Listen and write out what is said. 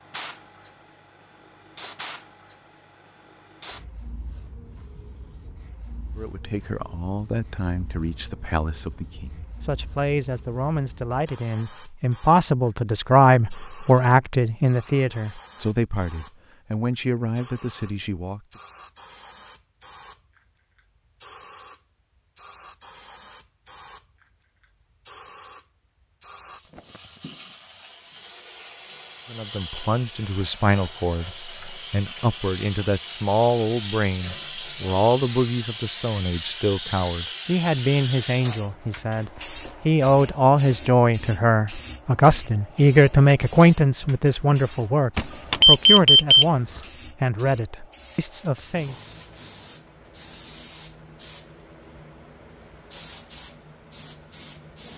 For it would take her all that time to reach the palace of the king. Such plays as the Romans delighted in, impossible to describe, were acted in the theater. So they parted, and when she arrived at the city, she walked. One of them plunged into his spinal cord and upward into that small old brain where all the boogies of the Stone Age still cowered. She had been his angel, he said. He owed all his joy to her. Augustine, eager to make acquaintance with this wonderful work, procured it at once and read it. Feasts of Saints.